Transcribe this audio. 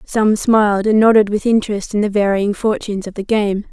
Some smiled and nodded with interest in the varying fortunes of the game.